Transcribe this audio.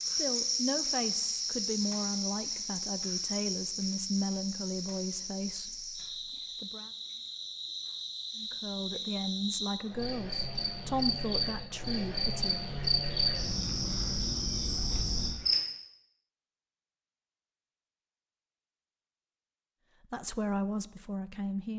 Still, no face could be more unlike that ugly tailor's than this melancholy boy's face. The brow curled at the ends like a girl's. Tom thought that true pity. That's where I was before I came here.